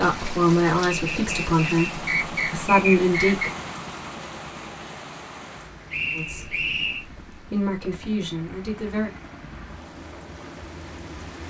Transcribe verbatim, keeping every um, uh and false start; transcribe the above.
up while my eyes were fixed upon her, a sudden and deep in my confusion, I did the very